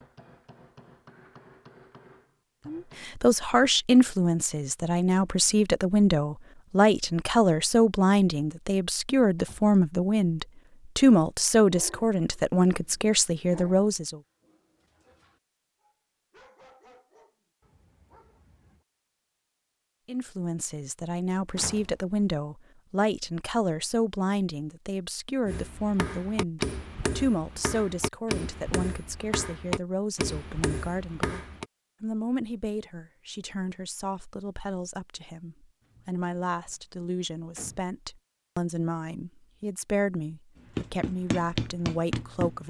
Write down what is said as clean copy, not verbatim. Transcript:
Those harsh influences that I now perceived at the window, light and color so blinding that they obscured the form of the wind, tumult so discordant that one could scarcely hear the roses open. Influences that I now perceived at the window, light and color so blinding that they obscured the form of the wind, tumult so discordant that one could scarcely hear the roses open in the garden below. From the moment he bade her, she turned her soft little petals up to him, and my last delusion was spent. Helen's and mine. He had spared me, had kept me wrapped in the white cloak of